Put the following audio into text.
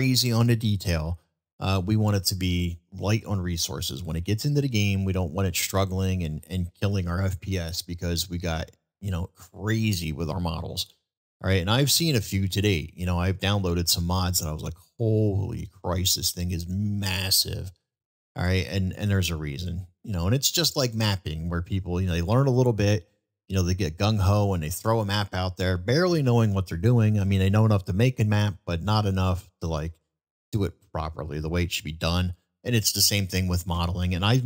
crazy on the detail. We want it to be light on resources. When it gets into the game, we don't want it struggling and killing our FPS because we got, you know, crazy with our models. All right. And I've seen a few today. You know, I've downloaded some mods that I was like, holy Christ, this thing is massive. All right. And there's a reason, you know, and it's just like mapping where people, you know, they learn a little bit, you know, they get gung-ho and they throw a map out there, barely knowing what they're doing. I mean, they know enough to make a map, but not enough to like do it properly the way it should be done. And it's the same thing with modeling. And I've